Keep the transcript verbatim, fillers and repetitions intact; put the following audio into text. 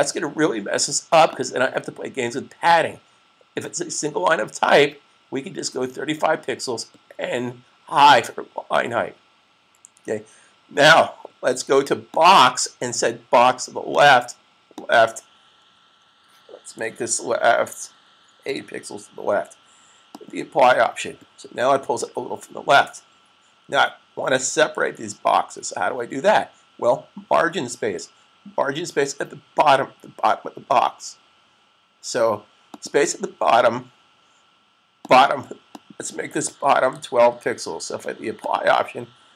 That's going to really mess us up because then I have to play games with padding. If it's a single line of type, we can just go thirty-five pixels and high for line height. Okay. Now, let's go to box and set box to the left. Left. Let's make this left eight pixels to the left. The apply option. So now it pulls up a little from the left. Now I want to separate these boxes. So how do I do that? Well, margin space. Margin space at the bottom, the bottom of the box. So space at the bottom, bottom. Let's make this bottom twelve pixels. So if I hit the apply option,